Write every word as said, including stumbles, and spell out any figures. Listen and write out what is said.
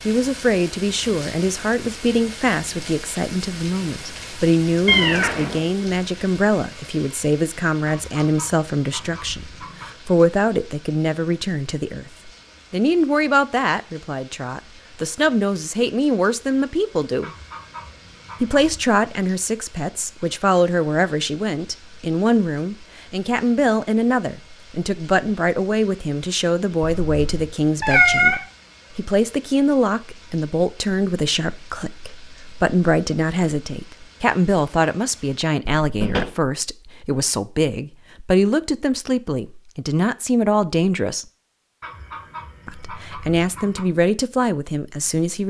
He was afraid, to be sure, and his heart was beating fast with the excitement of the moment. But he knew he must regain the magic umbrella if he would save his comrades and himself from destruction, for without it they could never return to the earth. "They needn't worry about that," replied Trot. "The Snub-Noses hate me worse than the people do." He placed Trot and her six pets, which followed her wherever she went, in one room, and Cap'n Bill in another, and took Button-Bright away with him to show the boy the way to the king's bedchamber. He placed the key in the lock, and the bolt turned with a sharp click. Button-Bright did not hesitate. Cap'n Bill thought it must be a giant alligator at first, it was so big, but he looked at them sleepily. It did not seem at all dangerous, and asked them to be ready to fly with him as soon as he